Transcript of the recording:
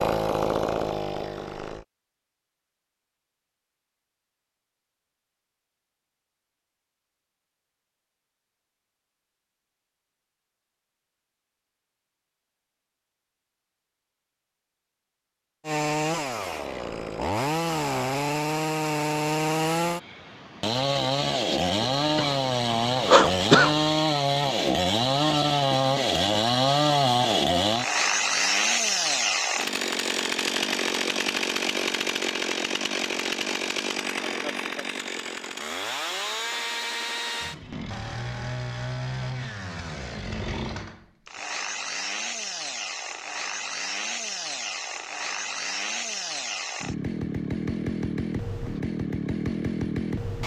(no speech)